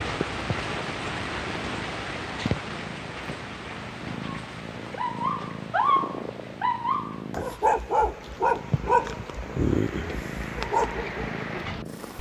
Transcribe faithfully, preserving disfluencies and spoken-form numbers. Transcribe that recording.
(no speech)